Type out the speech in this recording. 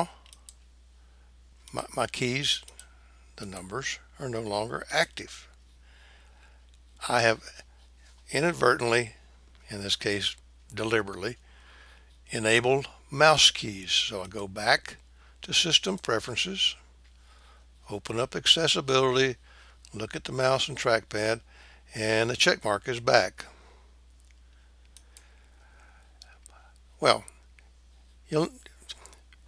my keys, the numbers, are no longer active. I have inadvertently, in this case deliberately, enabled mouse keys. So I go back to System Preferences, open up Accessibility, look at the mouse and trackpad, and the check mark is back. Well,